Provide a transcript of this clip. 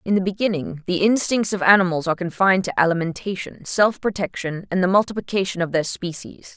In the beginning, the instincts of animals are confined to alimentation, self-protection, and the multiplication of their species.